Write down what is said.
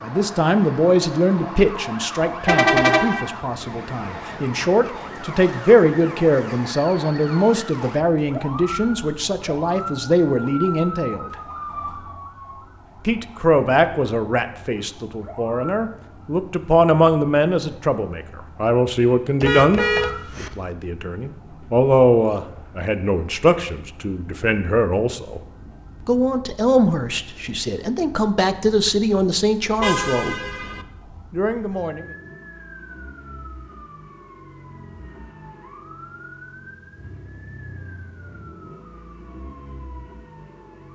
By this time, the boys had learned to pitch and strike camp in the briefest possible time. In short, to take very good care of themselves under most of the varying conditions which such a life as they were leading entailed. Pete Krovac was a rat-faced little foreigner, looked upon among the men as a troublemaker. "I will see what can be done," replied the attorney, "although I had no instructions to defend her also." "Go on to Elmhurst," she said, "and then come back to the city on the St. Charles Road." During the morning,